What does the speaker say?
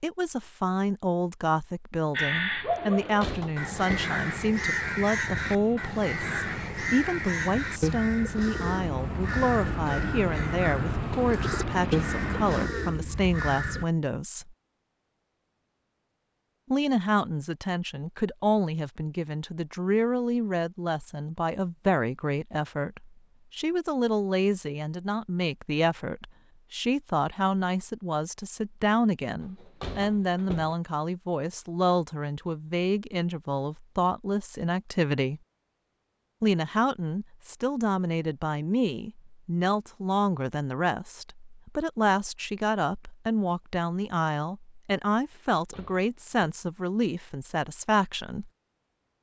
It was a fine old Gothic building, and the afternoon sunshine seemed to flood the whole place. Even the white stones in the aisle were glorified here and there with gorgeous patches of color from the stained glass windows. Lena Houghton's attention could only have been given to the drearily read lesson by a very great effort. She was a little lazy and did not make the effort. She thought how nice it was to sit down again, and then the melancholy voice lulled her into a vague interval of thoughtless inactivity. Lena Houghton, still dominated by me, knelt longer than the rest, but at last she got up and walked down the aisle, and I felt a great sense of relief and satisfaction.